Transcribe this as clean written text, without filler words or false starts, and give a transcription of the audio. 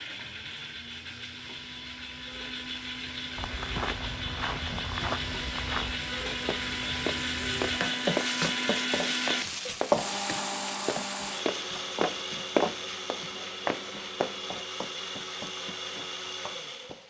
(no speech)